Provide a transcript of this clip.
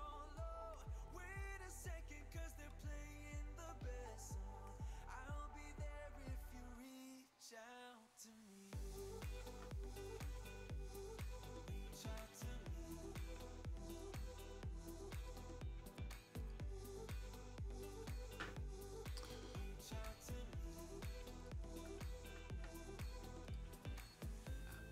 Wait a second, cause they're playing the best song. I'll be there if you reach out to me. Reach out to me. Reach out to me.